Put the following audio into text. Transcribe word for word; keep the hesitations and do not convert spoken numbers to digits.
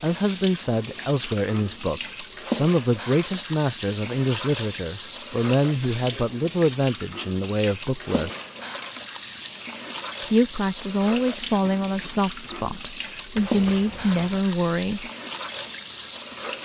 As has been said elsewhere in this book, some of the greatest masters of English literature were men who had but little advantage in the way of book learning. Hugh Pratt was always falling on a soft spot, and you need never worry.